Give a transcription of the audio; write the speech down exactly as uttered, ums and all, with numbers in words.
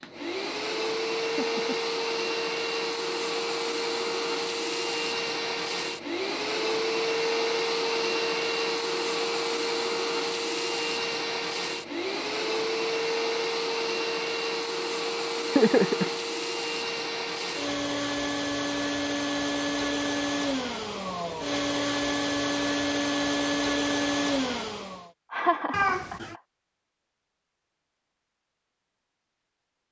(no speech)